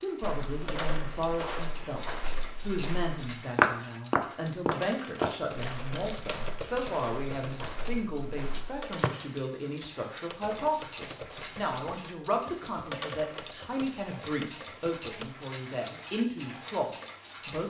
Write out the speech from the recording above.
He'll probably be running far from Kells. He's manning down now, until the bankers shut down Malta. So far, we haven't a single basic fact on which to build any structural hypothesis. Now, I want you to rub the contents of that tiny can of grease, open before you get into the cloth, both